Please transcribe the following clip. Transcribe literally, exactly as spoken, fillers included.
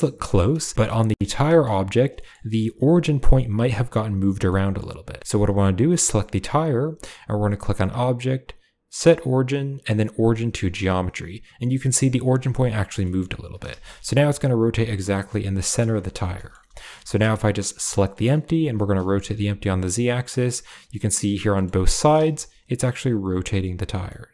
look close, but on the tire object, the origin point might have gotten moved around a little bit. So what I want to do is select the tire, and we're going to click on Object, Set Origin, and then Origin to Geometry. And you can see the origin point actually moved a little bit. So now it's going to rotate exactly in the center of the tire. So now if I just select the empty, and we're going to rotate the empty on the Z-axis, you can see here on both sides, it's actually rotating the tires.